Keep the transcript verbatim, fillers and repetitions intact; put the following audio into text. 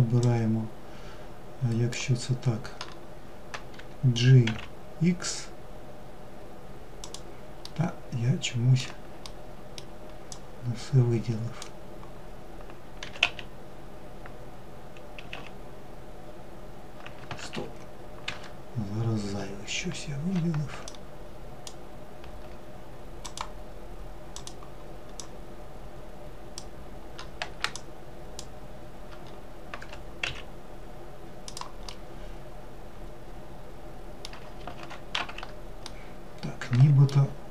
Обираємо, якщо це так, джі ікс. Та я чомусь не все виділив. Стоп. Зараз зайве щось я виділив. Так, нібито